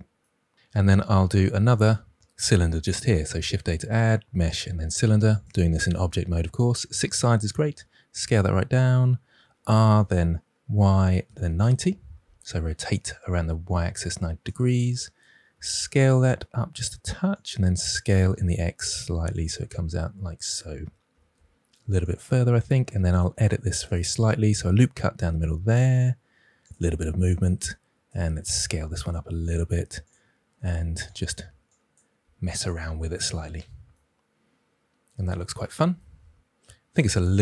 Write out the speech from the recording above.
And then I'll do another cylinder just here. So Shift A to add, mesh, and then cylinder. Doing this in object mode, of course. 6 sides is great. Scale that right down. R, then Y, then 90. So rotate around the Y-axis 90 degrees. Scale that up just a touch, and then scale in the X slightly so it comes out like so. A little bit further, I think, and then I'll edit this very slightly. So a loop cut down the middle there. A little bit of movement, and let's scale this one up a little bit and just mess around with it slightly. And that looks quite fun. I think it's a little